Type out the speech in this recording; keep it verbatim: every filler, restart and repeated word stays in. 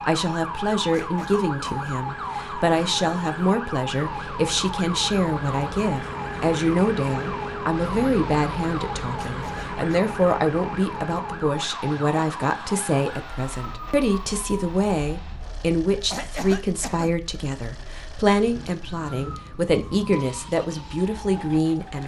I shall have pleasure in giving to him, but I shall have more pleasure if she can share what I give. As you know, Dale, I'm a very bad hand at talking, and therefore I won't beat about the bush in what I've got to say at present. Pretty to see the way in which the three conspired together, planning and plotting with an eagerness that was beautifully green and